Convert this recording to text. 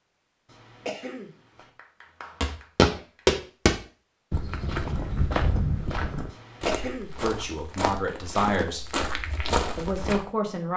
Virtue of moderate desires. It was so coarse and